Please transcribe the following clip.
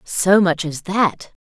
So much as that.